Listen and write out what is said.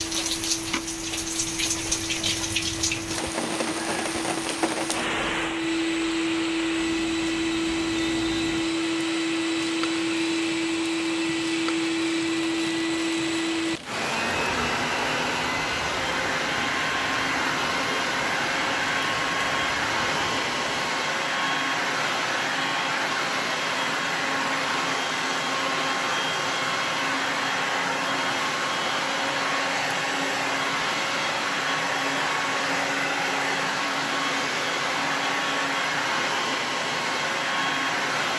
(no speech)